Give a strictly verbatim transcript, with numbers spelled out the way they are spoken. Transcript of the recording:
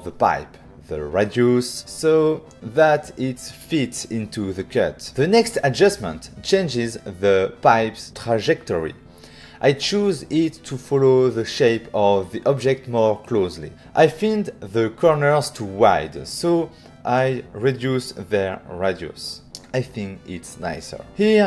the pipe, the radius, so that it fits into the cut. The next adjustment changes the pipe's trajectory. I choose it to follow the shape of the object more closely. I find the corners too wide, so I reduce their radius. I think it's nicer. Here